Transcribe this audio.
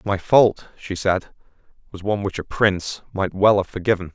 My fault, she said, was one which a prince might well have forgiven.